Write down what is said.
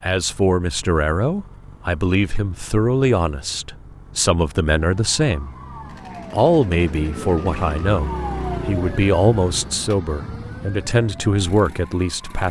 As for Mr. Arrow, I believe him thoroughly honest. Some of the men are the same. All may be, for what I know. He would be almost sober, and attend to his work at least past